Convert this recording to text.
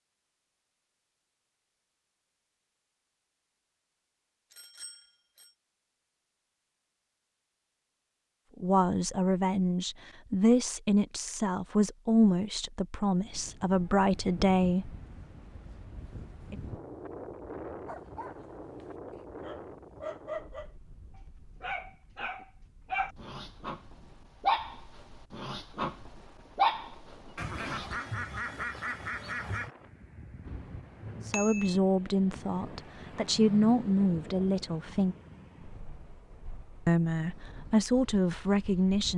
Was a revenge. This in itself was almost the promise of a brighter day. So absorbed in thought that she had not moved a little finger. A sort of recognition